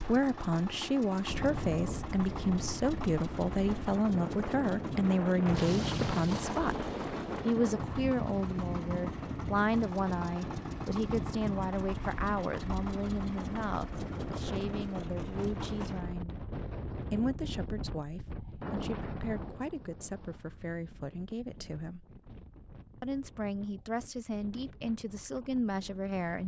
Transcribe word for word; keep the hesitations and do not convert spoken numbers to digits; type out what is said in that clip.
Whereupon she washed her face and became so beautiful that he fell in love with her, and they were engaged upon the spot. He was a queer old lawyer, blind of one eye, but he could stand wide awake for hours, mumbling in his mouth the shaving of their blue cheese rind. In went the shepherd's wife, and she prepared quite a good supper for Fairyfoot and gave it to him. But in spring he thrust his hand deep into the silken mesh of her hair, and